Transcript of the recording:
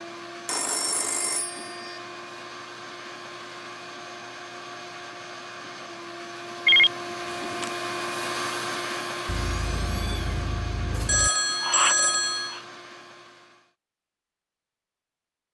(no speech)